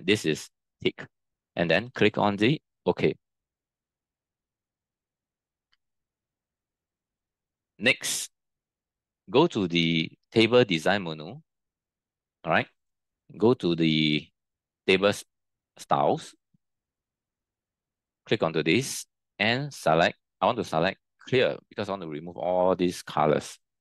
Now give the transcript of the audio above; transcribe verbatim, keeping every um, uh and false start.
this is tick. And then click on the OK. Next, go to the table design menu. All right. Go to the table styles. Click onto this and select. I want to select clear because I want to remove all these colors.